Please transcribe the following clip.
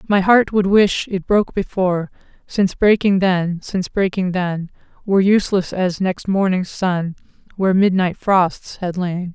My heart would wish it broke before, since breaking then, were useless as next morning's sun, where midnight frosts had lain.